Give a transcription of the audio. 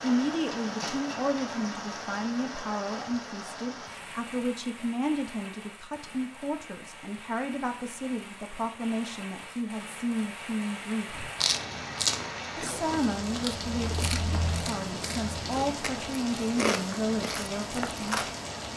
Immediately the king ordered him to be finely apparelled and feasted, after which he commanded him to be cut in quarters and carried about the city with the proclamation that he had seen the king drink. This ceremony was believed to be a party, since all treachery and danger in the village were approaching.